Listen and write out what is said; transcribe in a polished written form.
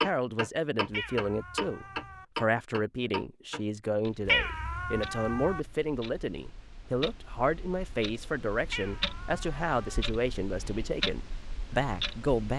Harold was evidently feeling it too, for after repeating, "She's going today," in a tone more befitting the litany, he looked hard in my face for direction as to how the situation was to be taken. Back, go back.